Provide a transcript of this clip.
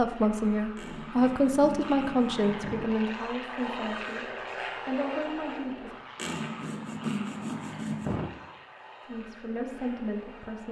Monseigneur, I have consulted my conscience with an entire sincerity, and although my duty is for no sentiment of personal